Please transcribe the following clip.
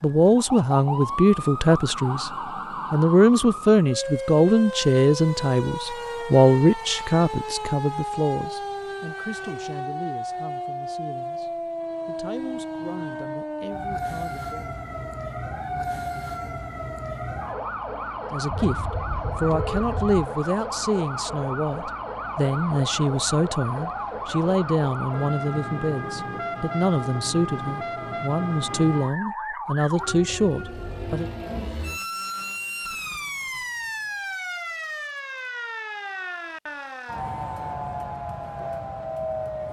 The walls were hung with beautiful tapestries, and the rooms were furnished with golden chairs and tables, while rich carpets covered the floors, and crystal chandeliers hung from the ceilings. The tables groaned under every kind of burden. As a gift, for I cannot live without seeing Snow White. Then, as she was so tired, she lay down on one of the little beds, but none of them suited her. One was too long, another too short, but